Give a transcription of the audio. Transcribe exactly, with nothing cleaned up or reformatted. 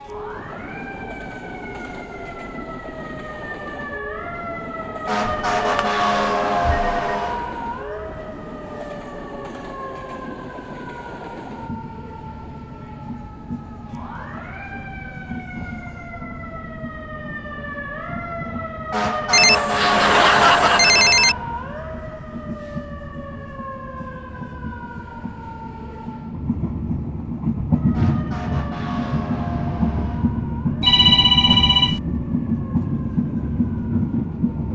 (no speech)